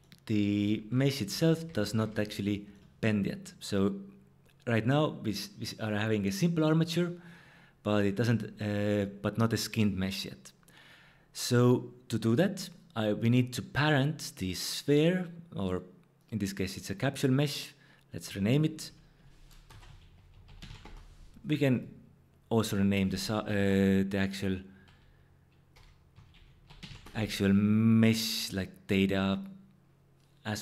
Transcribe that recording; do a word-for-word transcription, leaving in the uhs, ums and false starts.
the mesh itself does not actually bend yet. So right now we, we are having a simple armature, but it doesn't, uh, but not a skinned mesh yet. So to do that, uh, we need to parent the sphere, or in this case it's a capsule mesh. Let's rename it. We can also rename the uh, the actual actual mesh, like data